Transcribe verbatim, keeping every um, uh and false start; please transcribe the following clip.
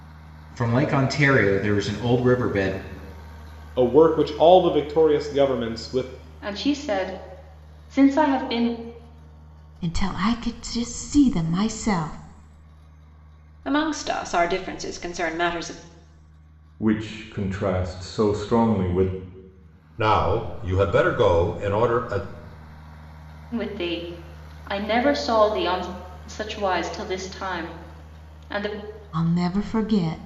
From Lake Ontario there was an old riverbed, a work which all the victorious governments with... And she said, since I have been... Until I could just see them myself. Amongst us, our differences concern matters of... Which contrast so strongly with... Now, you had better go and order a... With thee. I never saw thee on such wise till this time, and the... I'll never forget.